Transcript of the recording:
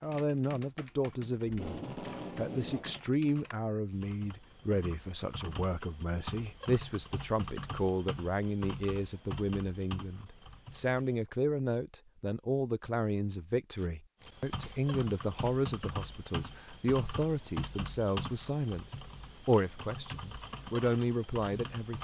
are there none of the daughters of England at this extreme hour of need ready for such a work of mercy?" This was the trumpet call that rang in the ears of the women of England, sounding a clearer note than all the clarions of victory. To England of the horrors of the hospitals, the authorities themselves were silent, or if questioned, would only reply that everything